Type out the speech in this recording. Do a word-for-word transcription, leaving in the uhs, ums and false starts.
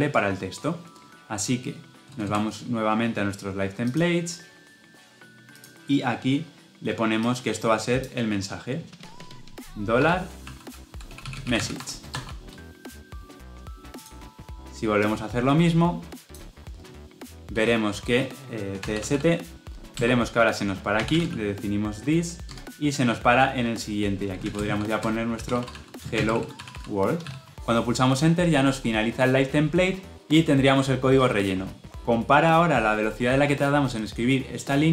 para el texto. Así que nos vamos nuevamente a nuestros Live Templates y aquí le ponemos que esto va a ser el mensaje. Dólar message. Si volvemos a hacer lo mismo, veremos que eh, T S T, veremos que ahora se nos para aquí, le definimos this y se nos para en el siguiente. Y aquí podríamos ya poner nuestro Hello World. Cuando pulsamos Enter ya nos finaliza el Live Template y tendríamos el código relleno. Compara ahora la velocidad de la que tardamos en escribir esta línea